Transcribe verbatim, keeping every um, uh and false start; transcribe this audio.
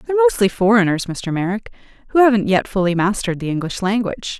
They're mostly foreigners, Mister Merrick, who haven't yet fully mastered the English language.